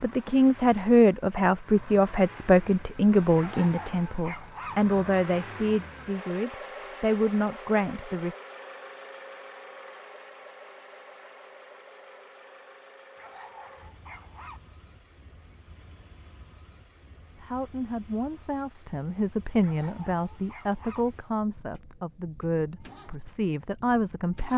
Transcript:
But the kings had heard of how Frithiof had spoken to Ingeborg in the temple, and although they feared Sigrid, they would not grant the request. Houghton had once asked him his opinion about the ethical concept of the good. Perceived that I was a comparative